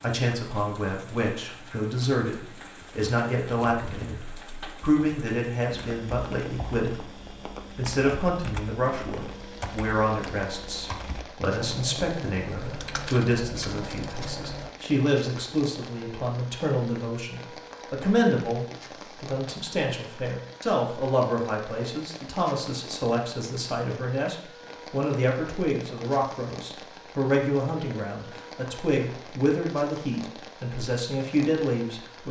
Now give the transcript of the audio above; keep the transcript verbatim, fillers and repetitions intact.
I chance upon a web which, though deserted, is not yet dilapidated, proving that it has been but lately quitted. Instead of hunting in the brushwood whereon it rests, let us inspect the neighborhood to a distance of a few paces. She lives exclusively upon maternal devotion, a commendable but unsubstantial fare. Himself a lover of high places, the Thomisus selects as the site of her nest one of the upper twigs of the rock rose for a regular hunting ground, a twig withered by the heat and possessing a few dead leaves,